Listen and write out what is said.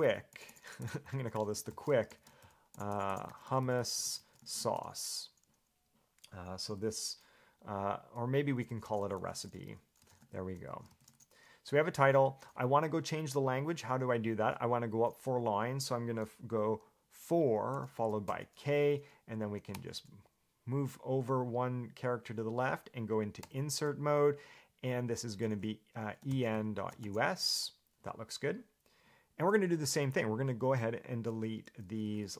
quick, I'm going to call this the quick hummus sauce. So this, or maybe we can call it a recipe. There we go. So we have a title. I want to go change the language. How do I do that? I want to go up 4 lines. So I'm going to go 4 followed by K, and then we can just move over 1 character to the left and go into insert mode. And this is going to be en.us. That looks good. And we're going to do the same thing. We're going to go ahead and delete these